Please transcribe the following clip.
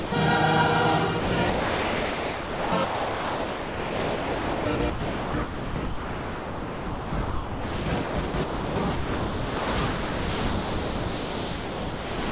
(no speech)